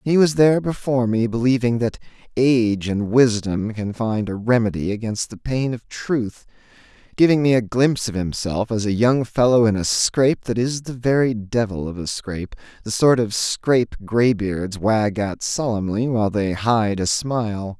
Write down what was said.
He was there before me, believing that age and wisdom can find a remedy against the pain of truth, giving me a glimpse of himself as a young fellow in a scrape that is the very devil of a scrape, the sort of scrape greybeards wag at solemnly while they hide a smile.